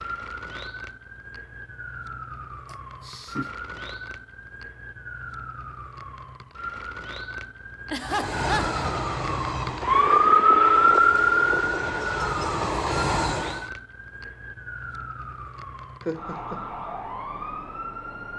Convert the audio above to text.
(no speech)